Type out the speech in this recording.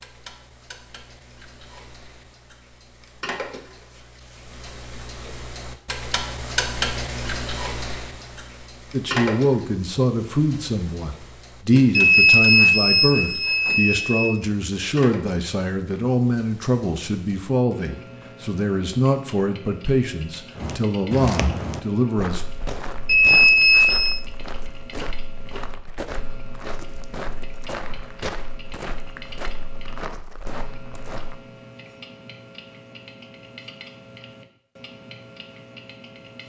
that she awoke and sought of food somewhat. Indeed, at the time of thy birth, the astrologers assured thy sire that all manner trouble should befall thee. So there is naught for it but patience, till Allah deliver us.